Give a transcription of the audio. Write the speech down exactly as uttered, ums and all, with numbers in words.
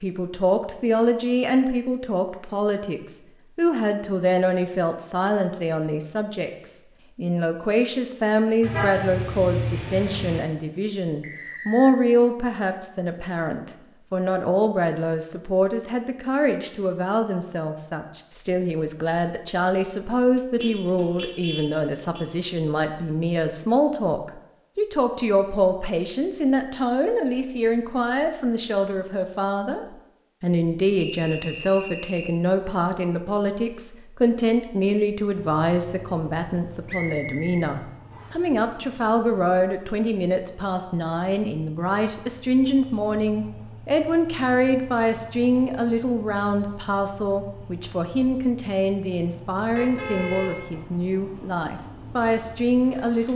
People talked theology and people talked politics, who had till then only felt silently on these subjects. In loquacious families, Bradlaugh caused dissension and division, more real perhaps than apparent, for not all Bradlaugh's supporters had the courage to avow themselves such. Still, he was glad that Charlie supposed that he ruled, even though the supposition might be mere small talk. "Do you talk to your poor patients in that tone?" Alicia inquired from the shoulder of her father. And indeed, Janet herself had taken no part in the politics, content merely to advise the combatants upon their demeanour. Coming up Trafalgar Road at twenty minutes past nine in the bright, astringent morning, Edwin carried by a string a little round parcel, which for him contained the inspiring symbol of his new life. By a string a little